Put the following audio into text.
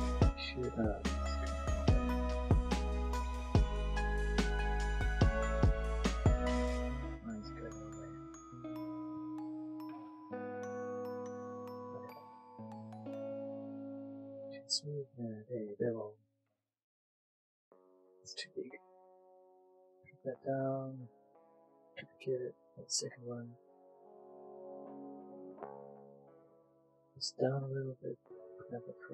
是的。Very long. It's too big. Put that down. Duplicate that second one. Just down a little bit. Put that